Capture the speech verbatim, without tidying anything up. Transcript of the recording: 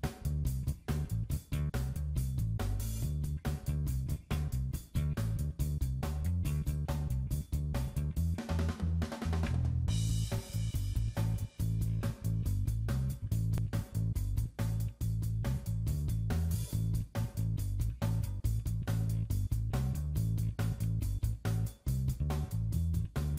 (no speech)